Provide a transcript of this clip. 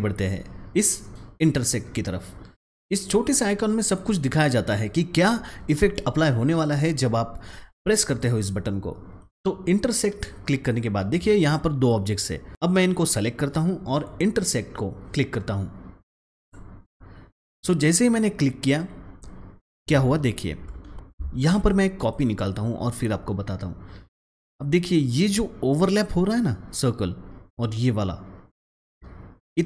बढ़ते हैं इस इंटरसेक्ट की तरफ। इस छोटे से आइकॉन में सब कुछ दिखाया जाता है कि क्या इफेक्ट अप्लाई होने वाला है जब आप प्रेस करते हो इस बटन को। तो इंटरसेक्ट क्लिक करने के बाद देखिए यहाँ पर 2 ऑब्जेक्ट्स है। अब मैं इनको सेलेक्ट करता हूँ और इंटरसेक्ट को क्लिक करता हूँ। सो जैसे ही मैंने क्लिक किया क्या हुआ देखिए, यहाँ पर मैं एक कॉपी निकालता हूँ और फिर आपको बताता हूँ। अब देखिए ये जो ओवरलैप हो रहा है ना सर्कल और ये वाला,